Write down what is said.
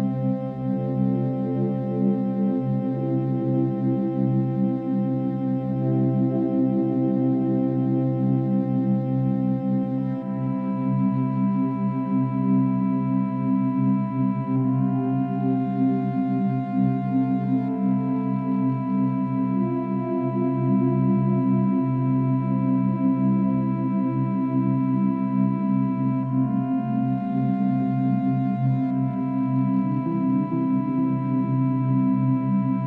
(no speech)